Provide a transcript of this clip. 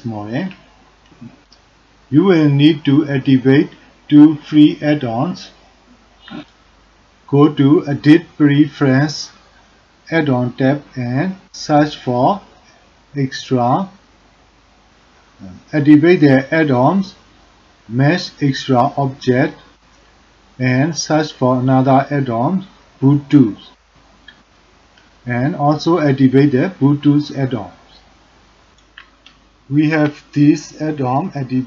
mooi, you will need to activate 2 free add-ons. Go to Edit Preference Add-on tab and search for Extra. Activate the add-ons Mesh Extra Object and search for another add-on, Boot Tools, and also activate the Boot Tools add-ons. We have this add-on activated.